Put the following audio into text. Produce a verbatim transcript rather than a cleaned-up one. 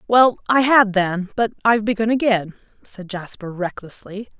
"Well, I had then, but I've begun again," said Jasper recklessly.